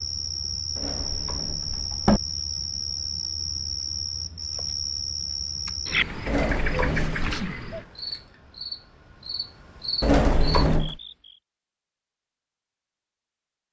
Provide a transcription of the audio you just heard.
(no speech)